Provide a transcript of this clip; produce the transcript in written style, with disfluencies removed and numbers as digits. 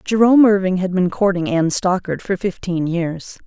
Jerome Irving had been courting Anne Stockard for 15 years.